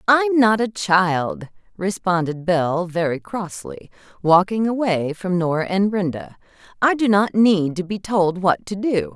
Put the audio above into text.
"I'm not a child," responded Belle very crossly, walking away from Nora and Brenda. "I do not need to be told what to do."